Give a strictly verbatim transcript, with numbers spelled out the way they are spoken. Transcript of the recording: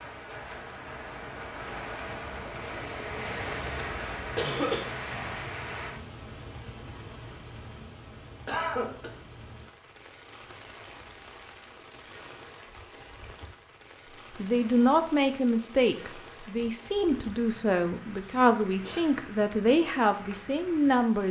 They do not make a mistake. They seem to do so because we think that they have the same number